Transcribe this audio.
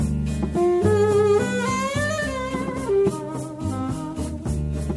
(no speech)